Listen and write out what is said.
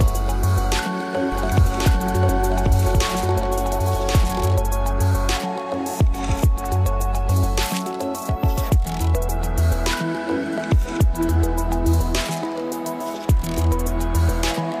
(no speech)